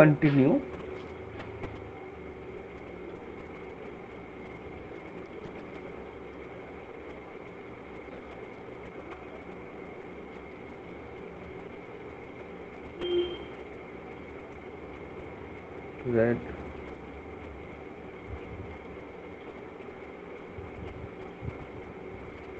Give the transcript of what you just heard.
continue. Z